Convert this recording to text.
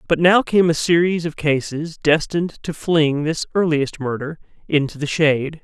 But now came a series of cases destined to fling this earliest murder into the shade.